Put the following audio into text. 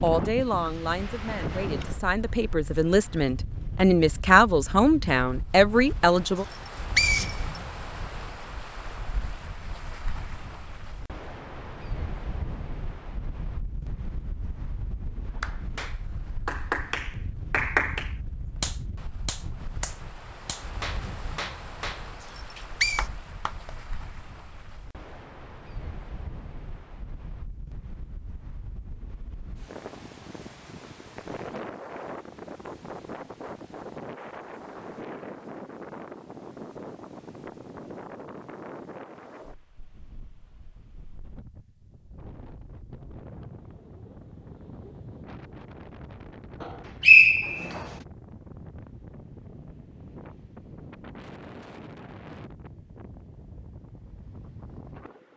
All day long, lines of men waited to sign the papers of enlistment, and in Miss Cavell's hometown, every eligible...